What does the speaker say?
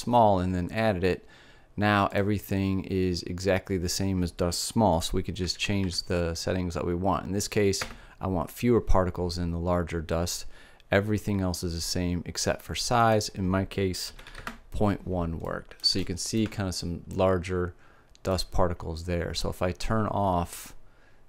small and then added it, now everything is exactly the same as dust small, so we could just change the settings that we want. In this case, I want fewer particles in the larger dust. Everything else is the same except for size. In my case, 0.1 worked. So you can see kind of some larger dust particles there. So if I turn off